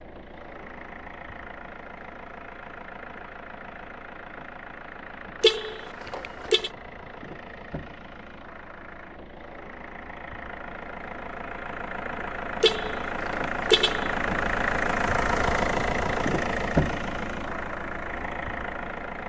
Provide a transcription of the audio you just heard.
(no speech)